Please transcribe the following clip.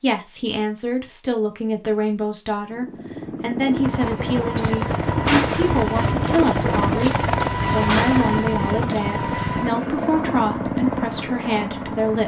"Yes," he answered, still looking at the Rainbow's Daughter, and then he said appealingly, "These people want to kill us, Polly." One by one they all advanced, knelt before Trot, and pressed her hand to their lips.